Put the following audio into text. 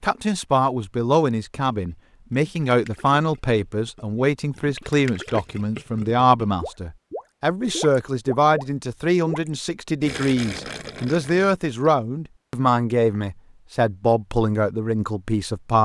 Captain Spark was below in his cabin, making out the final papers and waiting for his clearance documents from the harbour master. Every circle is divided into 360 degrees, and as the earth is round, "The man gave me," said Bob, pulling out the wrinkled piece of parchment.